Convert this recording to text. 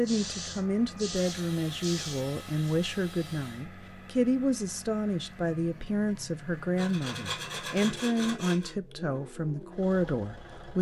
Sydney to come into the bedroom as usual and wish her good night, Kitty was astonished by the appearance of her grandmother, entering on tiptoe from the corridor